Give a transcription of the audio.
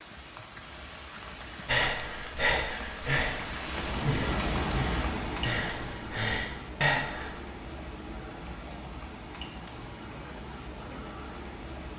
(no speech)